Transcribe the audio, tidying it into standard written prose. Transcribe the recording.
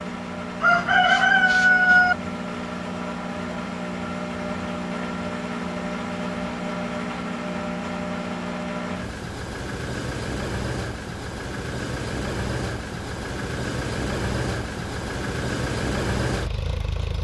(no speech)